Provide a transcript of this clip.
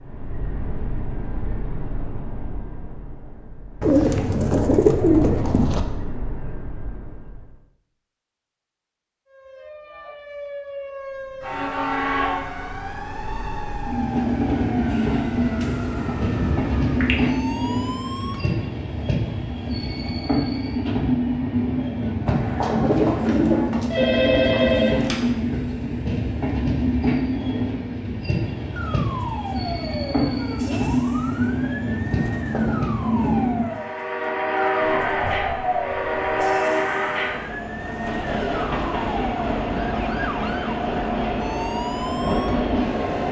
(no speech)